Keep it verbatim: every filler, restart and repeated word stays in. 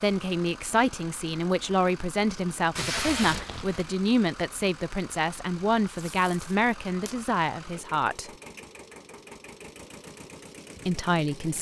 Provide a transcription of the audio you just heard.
Then came the exciting scene in which Laurie presented himself as a prisoner with the denouement that saved the princess and won for the gallant American the desire of his heart. Entirely consistent.